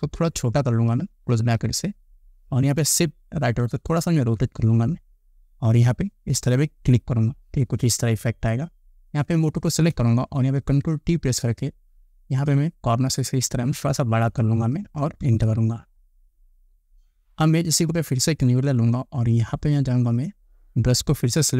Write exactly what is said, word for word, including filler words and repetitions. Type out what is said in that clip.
तो थोड़ा छोटा कर लूँगा मैं क्लोज ब्रैकेट से, और यहाँ पे शिफ्ट राइट और थोड़ा सा मैं रोटेट कर लूँगा मैं, और यहाँ पे इस तरह पे क्लिक करूँगा, ठीक, कुछ इस तरह इफेक्ट आएगा। यहाँ पे मोटो को सिलेक्ट करूँगा और यहाँ पे कंट्रोल टी प्रेस करके यहाँ पे मैं कॉर्नर से इस तरह में थोड़ा सा बड़ा कर लूँगा मैं और एंटर करूँगा। अब मैं इसी को पे फिर से एक न्यू ले लूँगा और यहाँ पे यहाँ जाऊँगा मैं, ब्रश को फिर से